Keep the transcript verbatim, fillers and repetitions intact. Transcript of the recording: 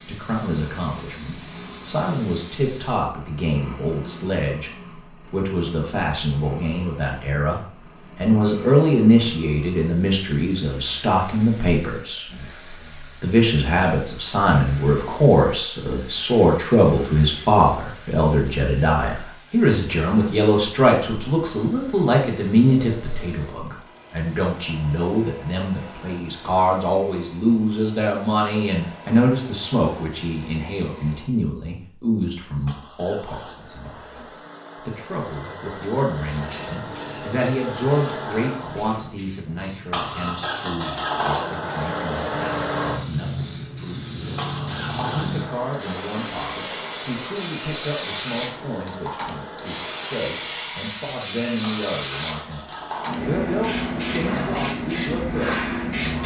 To crown his accomplishment, Simon was tip-top at the game of Old Sledge, which was the fashionable game of that era, and was early initiated in the mysteries of stocking the papers. The vicious habits of Simon were, of course, a sore trouble to his father, Elder Jedediah. "Here is a germ with yellow stripes which looks a little like a diminutive potato bug. And don't you know that them that plays cards always loses their money, and—" I noticed the smoke, which he inhaled continually, oozed from all parts of his body. The trouble with the ordinary man is that he absorbs great quantities of nitro-chemistry, biscuits, bacon, nuts, fruit. He put the cards in one pocket. He coolly picked up the small coins which constitute the stake and sawed them in the other, remarking, "Good, Bill. Game's lost. We will, Bill."